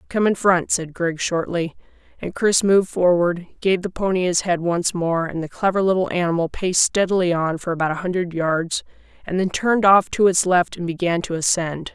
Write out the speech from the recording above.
"Come in front," said Griggs shortly, and Chris moved forward, gave the pony his head once more, and the clever little animal paced steadily on for about 100 yards, and then turned off to its left and began to ascend.